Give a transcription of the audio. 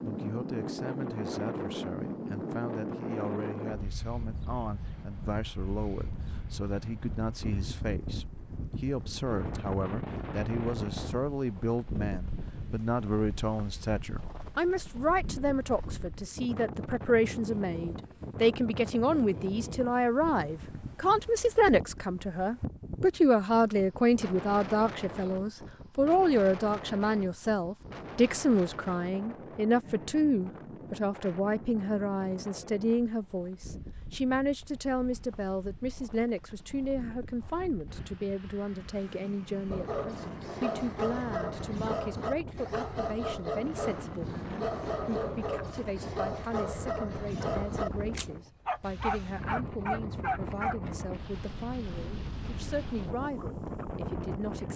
Don Quixote examined his adversary, and found that he already had his helmet on and visor lowered, so that he could not see his face. He observed, however, that he was a sturdily built man, but not very tall in stature. "I must write to them at Oxford to see that the preparations are made. They can be getting on with these till I arrive. Can't Mrs. Lennox come to her?" "But you are hardly acquainted with our Darkshire fellows, for all you're a Darkshire man yourself. Dixon was crying, enough for two." But after wiping her eyes and steadying her voice, she managed to tell Mr. Bell that Mrs. Lennox was too near her confinement to be able to undertake any journey at present. Be too glad to mark his grateful approbation of any sensible man who could be captivated by Fanny's second-rate airs and graces, by giving her ample means for providing herself with the finery which certainly rivalled, if it did not